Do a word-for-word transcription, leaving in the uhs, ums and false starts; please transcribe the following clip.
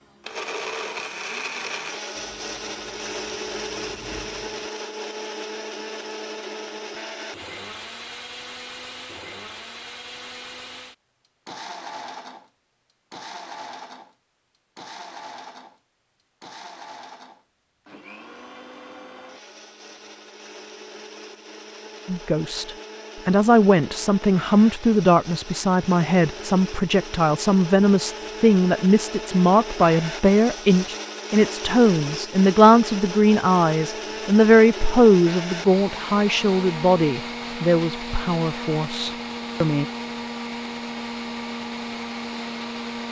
Ghost. And as I went, something hummed through the darkness beside my head, some projectile, some venomous thing that missed its mark by a bare inch, in its tones, in the glance of the green eyes, in the very pose of the gaunt, high-shouldered body. There was power force for me.